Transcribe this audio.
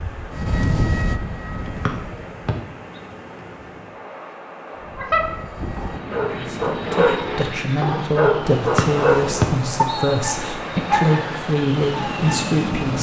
Detrimental activities and subversive, freely and scrupulously